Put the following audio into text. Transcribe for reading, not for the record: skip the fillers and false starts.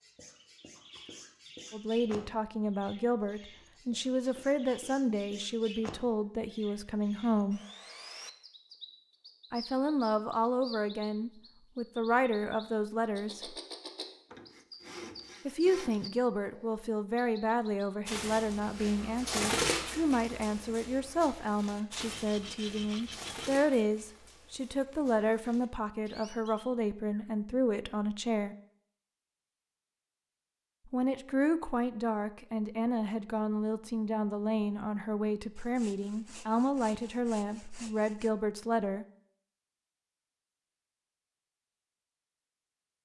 Old lady talking about Gilbert, and she was afraid that someday she would be told that he was coming home. I fell in love all over again with the writer of those letters. If you think Gilbert will feel very badly over his letter not being answered, you might answer it yourself, Alma, she said teasingly. There it is. She took the letter from the pocket of her ruffled apron and threw it on a chair. When it grew quite dark and Anna had gone lilting down the lane on her way to prayer meeting, Alma lighted her lamp, read Gilbert's letter,